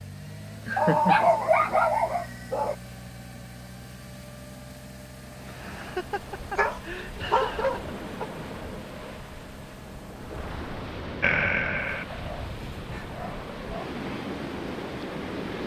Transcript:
(no speech)